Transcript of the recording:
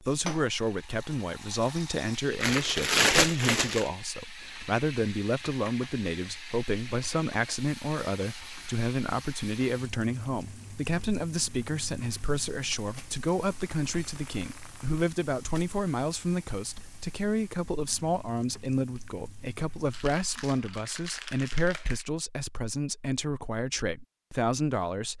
those who were ashore with Captain White resolving to enter in the ship and telling him to go also, rather than be left alone with the natives, hoping, by some accident or other, to have an opportunity of returning home. The captain of the Speaker sent his purser ashore to go up the country to the king, who lived about 24 miles from the coast, to carry a couple of small arms inlaid with gold, a couple of brass blunderbusses, and a pair of pistols as presents, and to require trade, $1,000,